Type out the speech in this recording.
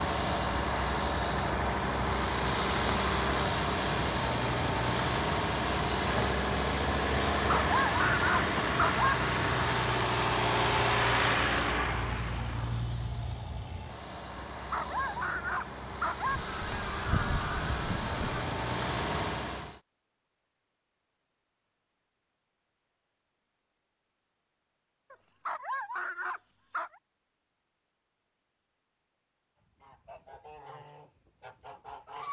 (no speech)